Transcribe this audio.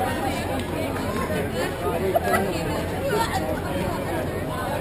(no speech)